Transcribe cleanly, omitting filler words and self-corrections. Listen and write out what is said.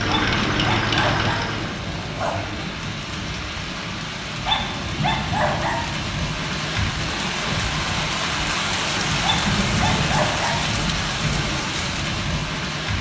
(no speech)